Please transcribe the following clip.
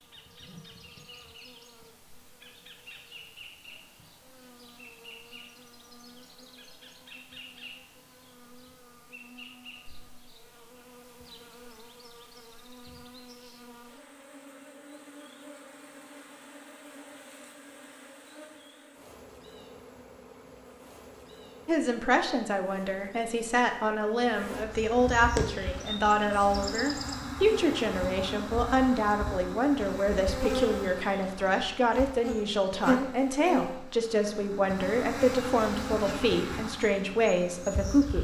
His impressions, I wonder, as he sat on a limb of the old apple tree and thought it all over. Future generations will undoubtedly wonder where this peculiar kind of thrush got its unusual tongue and tail, just as we wonder at the deformed little feet and strange ways of the cuckoo.